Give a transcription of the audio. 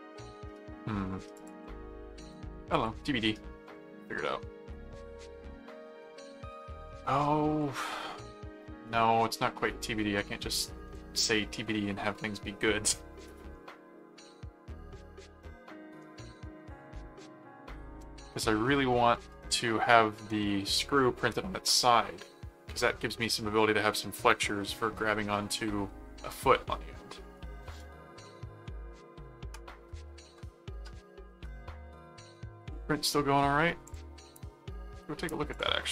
I don't know. TBD. Figure it out. Oh. No, it's not quite TBD. I can't just say TBD and have things be good. Because I really want to have the screw printed on its side, because that gives me some ability to have some flexures for grabbing onto a foot on the end. Print's still going alright? Go take a look at that, actually.